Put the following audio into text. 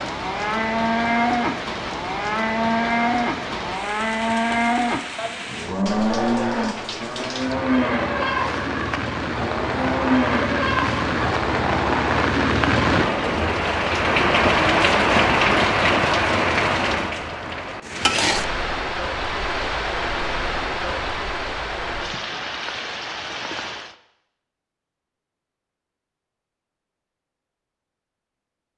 (no speech)